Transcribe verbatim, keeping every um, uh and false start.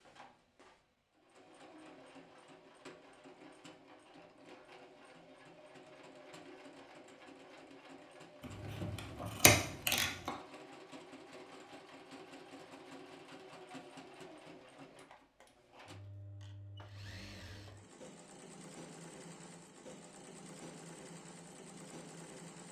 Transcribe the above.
(no speech)